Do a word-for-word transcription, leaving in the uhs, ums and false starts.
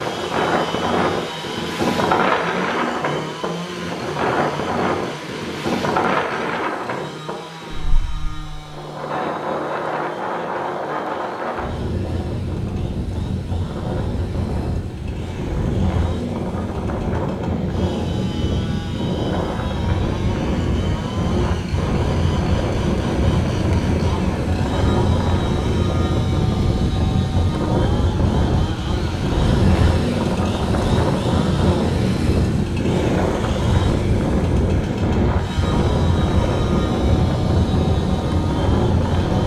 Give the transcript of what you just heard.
(no speech)